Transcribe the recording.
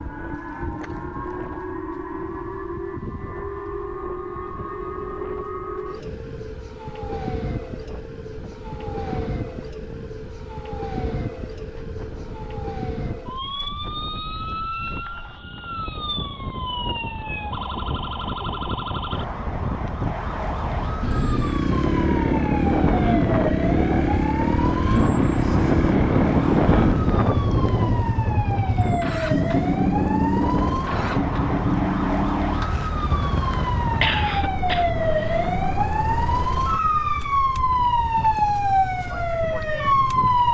(no speech)